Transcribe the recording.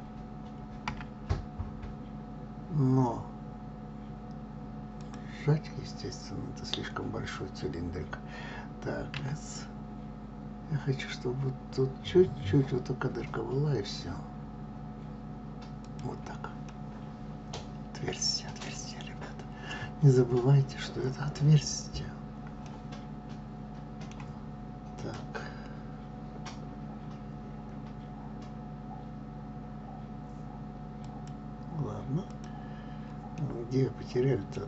Но сжать, естественно, это слишком большой цилиндрик. Так, я хочу, чтобы вот тут чуть-чуть вот такая дырка была, и все. Вот так. Отверстие, ребята. Не забывайте, что это отверстие. Так. Ладно. Где я потерял-то?